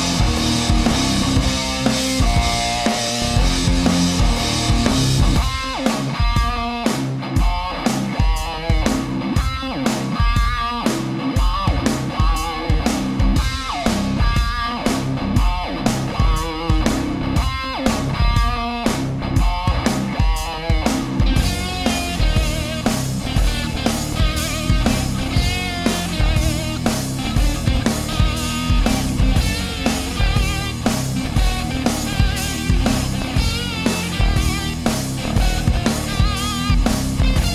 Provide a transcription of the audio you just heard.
(no speech)